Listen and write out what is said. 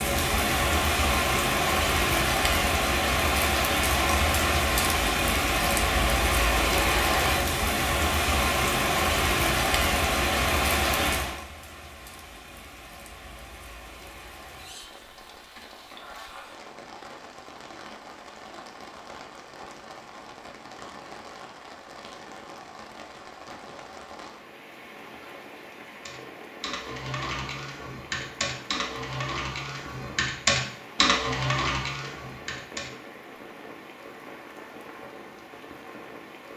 (no speech)